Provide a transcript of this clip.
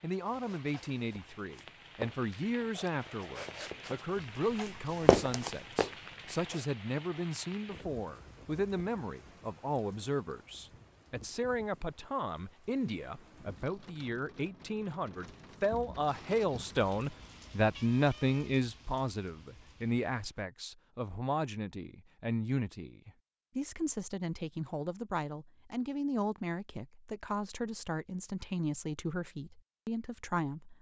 In the autumn of 1883, and for years afterwards, occurred brilliant colored sunsets, such as had never been seen before within the memory of all observers. At Seringapatam, India, about the year 1800, fell a hailstone that nothing is positive in the aspects of homogeneity and unity. These consisted in taking hold of the bridle and giving the old mare a kick that caused her to start instantaneously to her feet, radiant of triumph,